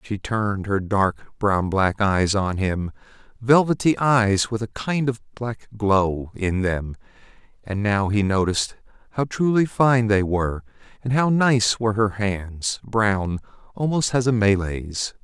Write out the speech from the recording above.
She turned her dark brown-black eyes on him, velvety eyes with a kind of black glow in them, and now he noticed how truly fine they were, and how nice were her hands, brown, almost as a Malay's.